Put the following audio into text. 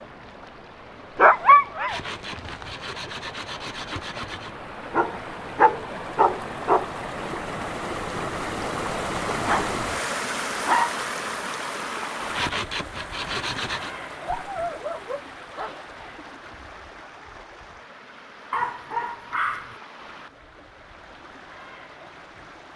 (no speech)